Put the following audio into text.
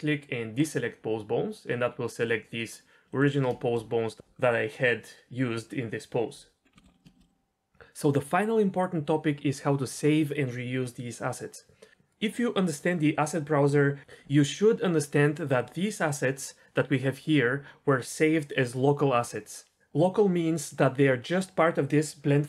click and deselect pose bones, and that will select these original pose bones that I had used in this pose. So the final important topic is how to save and reuse these assets. If you understand the asset browser, you should understand that these assets that we have here were saved as local assets. Local means that they are just part of this Blend